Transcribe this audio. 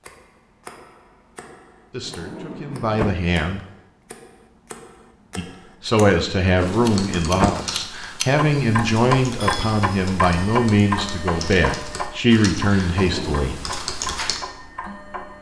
sister took him by the hand so as to have room in the house. Having enjoined upon him by no means to go back, she returned hastily.